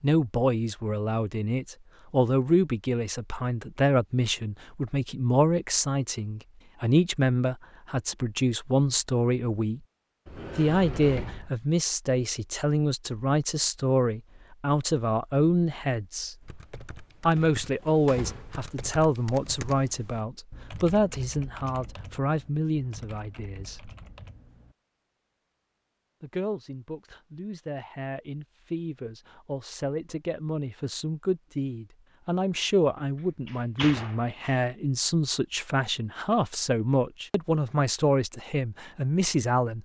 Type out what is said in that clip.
No boys were allowed in it, although Ruby Gillis opined that their admission would make it more exciting, and each member had to produce one story a week. The idea of Miss Stacy telling us to write a story out of our own heads. I mostly always have to tell them what to write about, but that isn't hard, for I've millions of ideas. The girls in books lose their hair in fevers or sell it to get money for some good deed, and I'm sure I wouldn't mind losing my hair in some such fashion half so much. I read one of my stories to him, and Mrs. Allen